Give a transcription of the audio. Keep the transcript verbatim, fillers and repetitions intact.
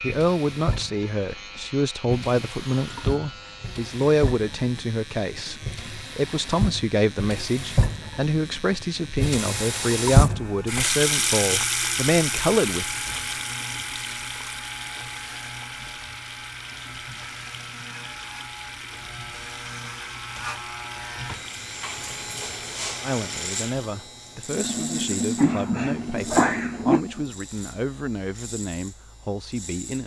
The Earl would not see her. She was told by the footman at the door his lawyer would attend to her case. It was Thomas who gave the message, and who expressed his opinion of her freely afterward in the servants' hall. The man coloured with violently than ever. The first was a sheet of club notepaper, on which was written over and over the name Halsey B. Innes.